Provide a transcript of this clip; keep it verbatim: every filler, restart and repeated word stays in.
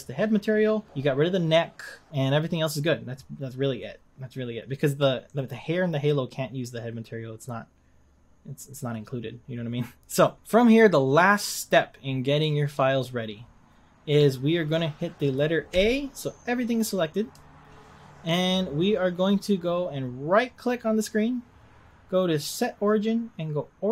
the head material, you got rid of the neck, and everything else is good. That's that's really it. That's really it. Because the, the the hair and the halo can't use the head material. It's not it's it's not included. You know what I mean? So from here, the last step in getting your files ready is we are going to hit the letter A. So everything is selected, and we are going to go and right click on the screen, go to set origin, and go